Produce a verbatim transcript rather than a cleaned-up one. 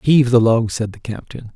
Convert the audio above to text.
"Heave the log," said the captain.